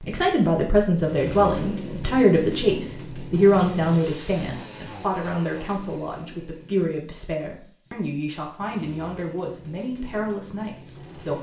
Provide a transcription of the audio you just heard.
Excited by the presence of their dwellings, tired of the chase, the Hurons now made a stand, and fought around their council lodge with the fury of despair. Ye shall find in yonder woods many perilous knights, though